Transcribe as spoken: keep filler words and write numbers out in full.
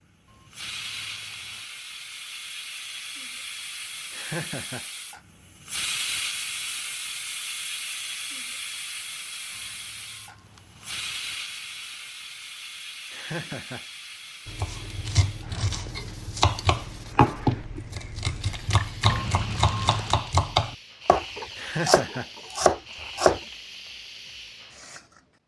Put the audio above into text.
Ha ha ha.